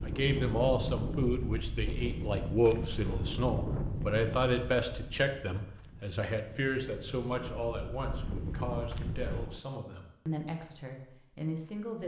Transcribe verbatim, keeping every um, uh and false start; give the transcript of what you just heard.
I gave them all some food, which they ate like wolves in the snow, but I thought it best to check them, as I had fears that so much all at once would cause the death of some of them. And then Exeter, in a single visit.